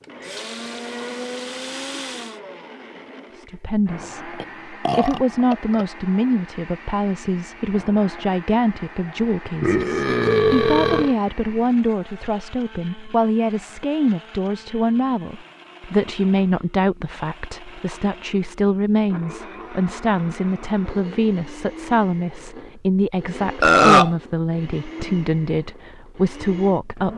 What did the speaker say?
Stupendous. If it was not the most diminutive of palaces, it was the most gigantic of jewel cases. He thought that he had but one door to thrust open, while he had a skein of doors to unravel. That you may not doubt the fact, the statue still remains, and stands in the temple of Venus at Salamis, in the exact form of the lady. Tindon was to walk up